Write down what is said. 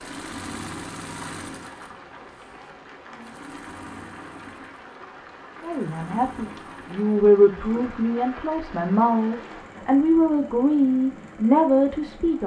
Very unhappy. You will reprove me and close my mouth, and we will agree never to speak